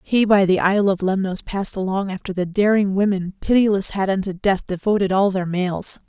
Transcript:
He by the Isle of Lemnos passed along after the daring women, pitiless had unto death devoted all their males.